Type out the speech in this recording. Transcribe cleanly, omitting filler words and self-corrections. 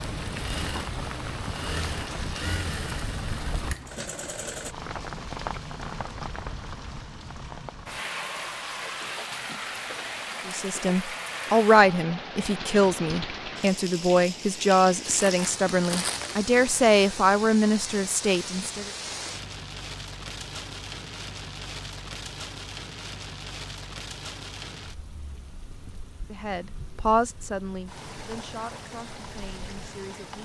System. I'll ride him, if he kills me, answered the boy, his jaws setting stubbornly. I dare say if I were a minister of state instead of... The head paused suddenly, then shot across the plain in a series of